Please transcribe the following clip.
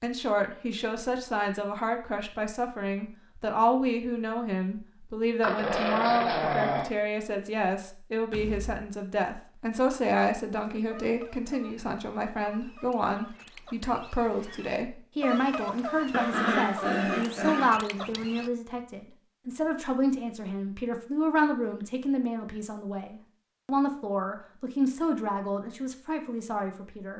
In short, he shows such signs of a heart crushed by suffering that all we who know him believe that when tomorrow Carpetaria says yes, it will be his sentence of death. And so say I, said Don Quixote. Continue, Sancho, my friend. Go on. You talk pearls today. Here, Michael, encouraged by his success, and so loudly that they were nearly detected. Instead of troubling to answer him, Peter flew around the room, taking the mantelpiece on the way. On the floor, looking so draggled, and she was frightfully sorry for Peter.